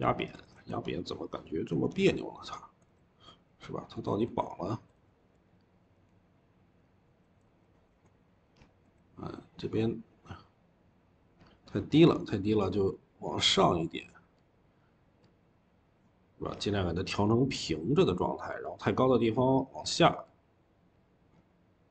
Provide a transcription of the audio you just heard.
压扁怎么感觉这么别扭呢？它，是吧？它到底绑了？这边太低了，就往上一点，是吧？尽量给它调成平着的状态，然后太高的地方往下。